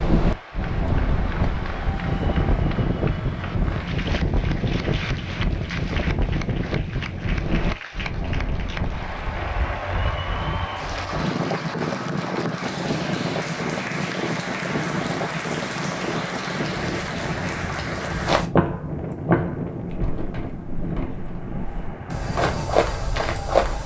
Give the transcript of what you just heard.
(no speech)